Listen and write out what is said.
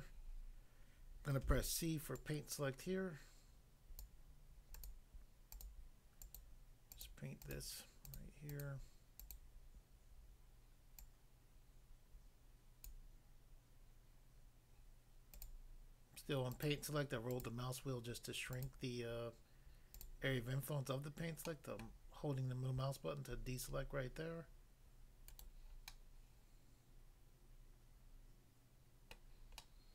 I'm going to press C for paint select here. Just paint this right here. Still on paint select, I rolled the mouse wheel just to shrink the area of influence of the paint select. I'm holding the middle mouse button to deselect right there.